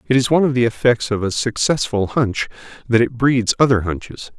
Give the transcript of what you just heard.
It is one of the effects of a successful hunch that it breeds other hunches.